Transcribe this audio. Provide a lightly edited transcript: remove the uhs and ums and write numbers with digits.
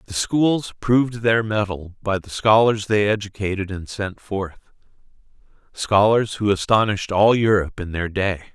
The schools proved their mettle by the scholars they educated and sent forth, scholars who astonished all Europe in their day.